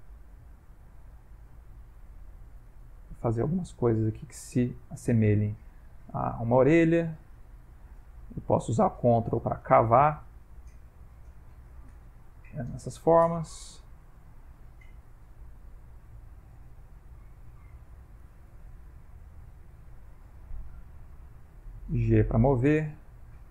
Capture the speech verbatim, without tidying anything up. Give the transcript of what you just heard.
Vou fazer algumas coisas aqui que se assemelhem a uma orelha. Eu posso usar Ctrl para cavar nessas formas. G para mover.